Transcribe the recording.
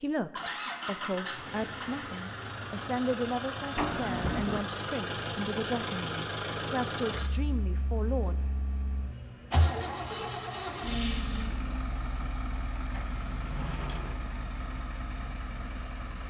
He looked, of course, at nothing, ascended the level flight of stairs, and went straight into the dressing room, that so extremely forlorn.